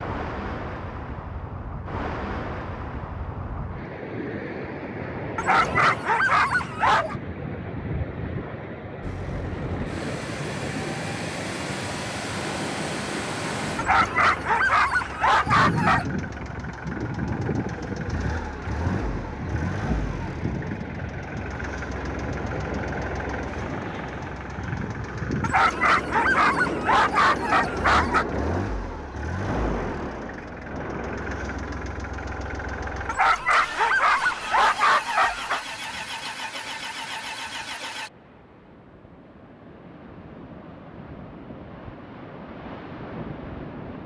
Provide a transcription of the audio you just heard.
(no speech)